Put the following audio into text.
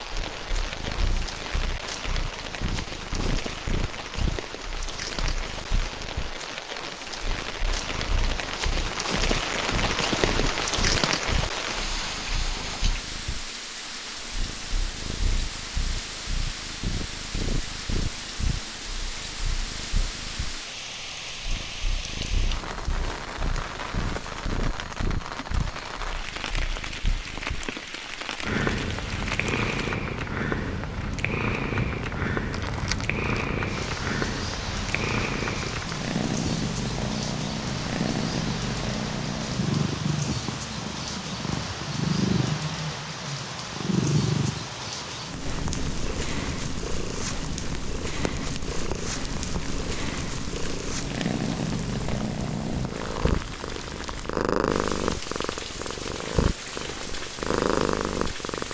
(no speech)